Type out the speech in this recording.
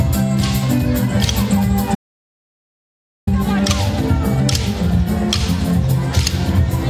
(no speech)